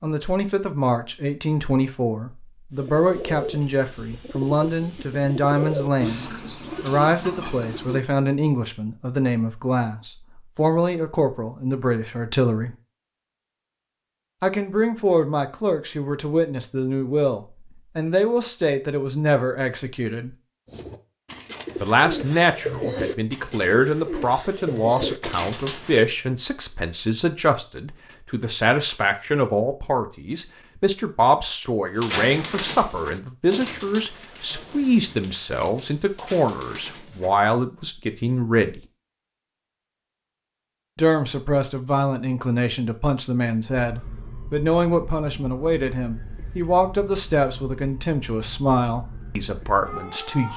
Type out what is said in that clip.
On the 25th of March, 1824, the Berwick Captain Geoffrey, from London to Van Diemen's Land, arrived at the place where they found an Englishman of the name of Glass, formerly a corporal in the British artillery. "I can bring forward my clerks who were to witness the new will, and they will state that it was never executed." The last natural had been declared and the profit and loss account of fish and sixpences adjusted to the satisfaction of all parties. Mr. Bob Sawyer rang for supper, and the visitors squeezed themselves into corners while it was getting ready. Durham suppressed a violent inclination to punch the man's head, but knowing what punishment awaited him, he walked up the steps with a contemptuous smile. "These apartments to